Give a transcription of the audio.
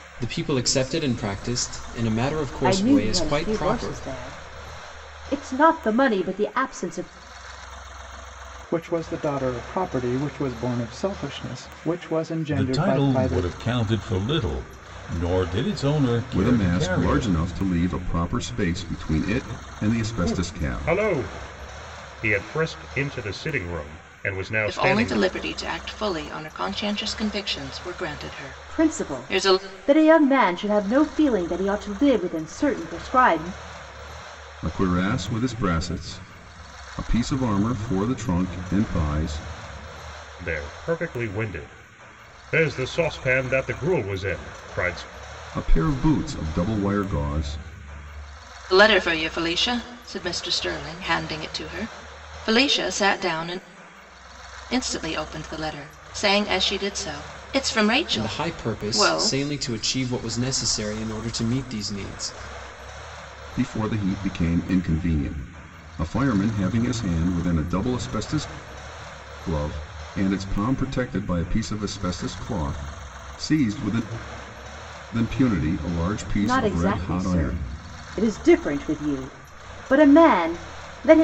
The people accepted and practiced in a matter-of-course way is quite proper. It's not the money, but the absence of... Which was the daughter of property, which was born of selfishness, which was engendered by private... The title would have counted for little, nor did its owner with a mask large enough to leave a proper space between it and the asbestos cap. Hello! He had frisked into the sitting room and was now standing... If only the liberty to act fully on her conscientious convictions were granted her. Principle. That a young man should have no feeling that he ought to live within certain prescribed... A cuirass with his brassets, a piece of armor for the trunk and thighs. They're perfectly winded. There's the saucepan that the gruel was in, cried... A pair of boots of double-wire gauze. A letter for you, Felicia, said Mr. Sterling, handing it to her. Felicia sat down and instantly opened the letter, saying as she did so, "It's from Rachel." And the high purpose, sanely to achieve what was necessary in order to meet these needs. Before the heat became inconvenient, a fireman having his hand within a double asbestos glove and its palm protected by a piece of asbestos cloth, seized with impunity a large piece of red-hot iron. It is different with you, but a man